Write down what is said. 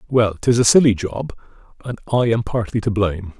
Well, 'tis a silly job, and I am partly to blame.